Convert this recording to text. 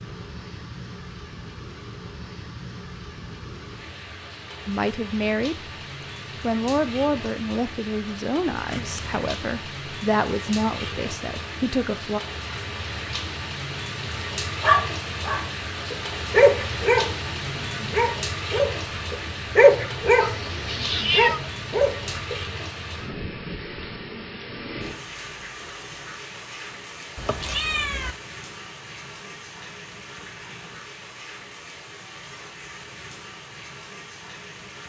Might have married? When Lord Warburton lifted his own eyes, however, that was not what they said. He took a flight.